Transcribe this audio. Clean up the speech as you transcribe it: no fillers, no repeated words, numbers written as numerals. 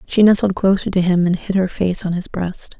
She nestled closer to him and hid her face on his breast.